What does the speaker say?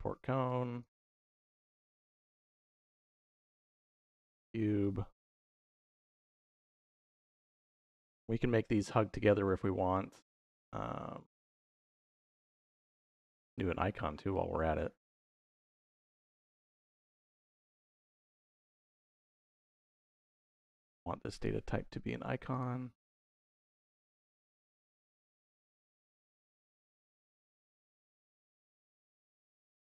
port cone, cube. We can make these hug together if we want. Do an icon too while we're at it. Want this data type to be an icon.